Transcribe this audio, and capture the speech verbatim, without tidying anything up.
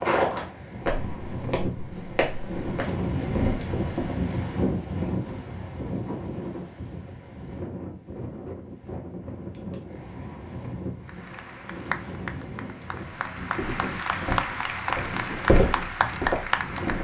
(no speech)